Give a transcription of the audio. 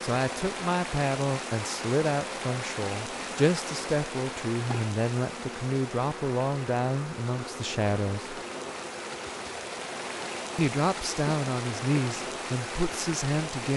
So I took my paddle and slid out from shore, just a step or two, and then let the canoe drop along down amongst the shadows. He drops down on his knees and puts his hand together